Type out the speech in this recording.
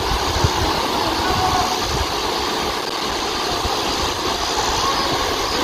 (no speech)